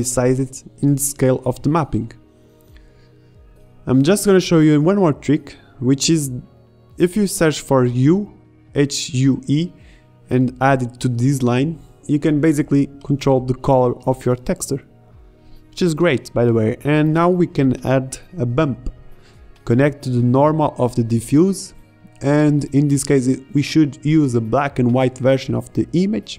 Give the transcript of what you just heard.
size it in the scale of the mapping. I'm just gonna show you one more trick, which is if you search for hue, H-U-E, and add it to this line, you can basically control the color of your texture, which is great, by the way. And now we can add a bump, connect to the normal of the diffuse, and in this case we should use a black and white version of the image.